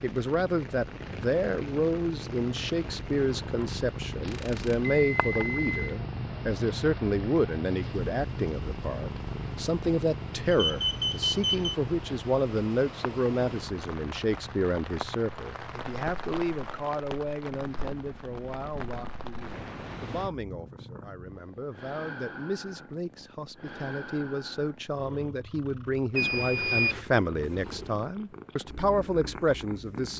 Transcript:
It was rather that there rose in Shakespeare's conception, as there may for the reader, as there certainly would in any good acting of the part, something of that terror, the seeking for which is one of the notes of romanticism in Shakespeare and his circle. If you have to leave a cart or wagon untended for a while, lock the door. The bombing officer, I remember, vowed that Mrs. Blake's hospitality was so charming that he would bring his wife and family next time. Most powerful expressions of this